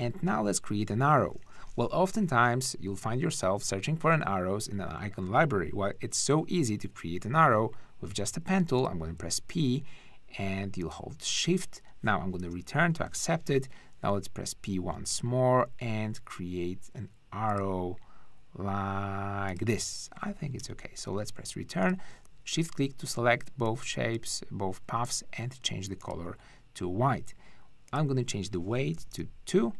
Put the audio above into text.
And now let's create an arrow. Well, oftentimes you'll find yourself searching for an arrows in an icon library. Well, it's so easy to create an arrow with just a pen tool. I'm going to press P and you'll hold Shift. Now I'm going to return to accept it. Now let's press P once more and create an arrow like this. I think it's okay. So let's press return, Shift click to select both shapes, both paths, and change the color to white. I'm going to change the weight to 2